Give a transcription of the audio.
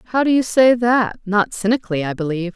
How do you say that? Not cynically, I believe.